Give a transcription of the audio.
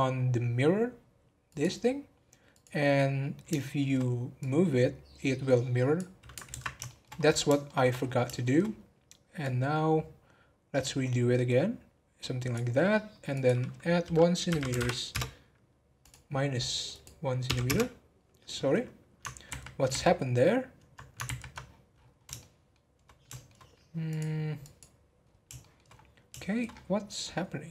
on the mirror, this thing, and if you move it, it will mirror. That's what I forgot to do. And now let's redo it again, something like that, and then add 1 centimeters minus 1 centimeter. Sorry, what's happened there? Okay, what's happening?